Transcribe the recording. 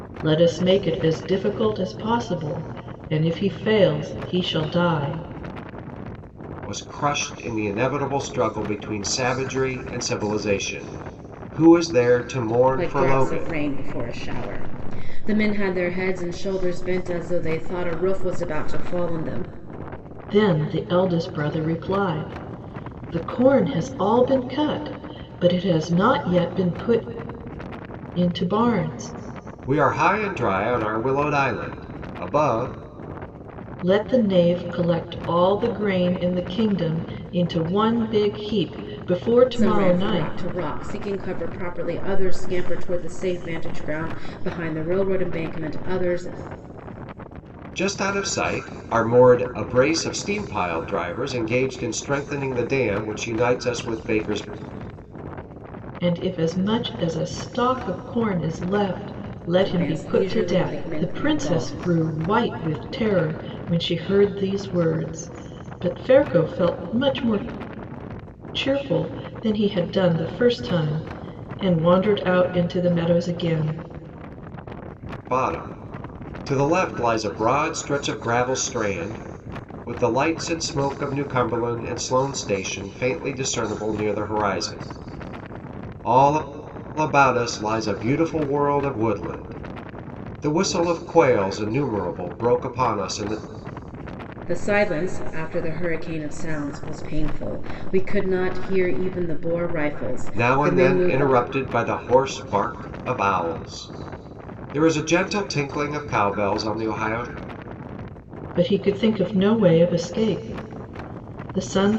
Let us make it as difficult as possible, and if he fails, he shall die. Was crushed in the inevitable struggle between savagery and civilization. Who was there to mourn for Logan? Like drops of rain before a shower. The men had their heads and shoulders bent as though they thought a roof was about to fall on them. Then the eldest brother replied, "The corn has all been cut, but it has not yet been put into barns. We are high and dry on our willowed island. Above, let the knave collect all the grain in the kingdom into one big heap before tomorrow night." Some ran from rock to rock, seeking cover properly. Others scampered toward the safe vantage ground behind the railroad embankment. Others... Just out of sight are moored a brace of steam pile drivers engaged in strengthening the dam which unites us with Baker's. And if as much as a stalk of corn is left, let him be put to death. The princess grew white with terror when she heard these words, but Ferko felt much more cheerful than he had done the first time, and wandered out into the meadows again. Bottom. To the left lies a broad stretch of gravel strand, with the lights and smoke of New Cumberland and Sloane Station faintly discernible near the horizon. All about us lies a beautiful world of woodland. The whistle of quails innumerable broke upon us in the silence after the hurricane of sounds was painful. We could not hear even the Boer rifles. Now and then interrupted by the hoarse bark of owls. There was a gentle tinkling of cowbells on the Ohio. But he could think of no way of escape. The sun